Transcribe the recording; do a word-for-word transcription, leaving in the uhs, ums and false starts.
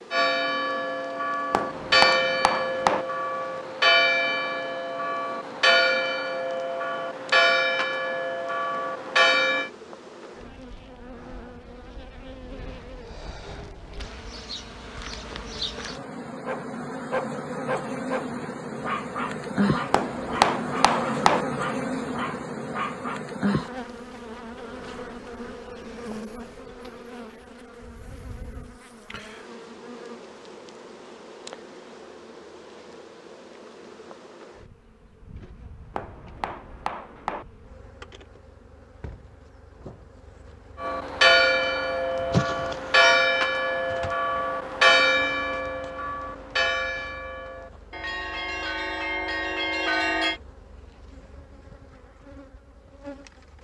(no speech)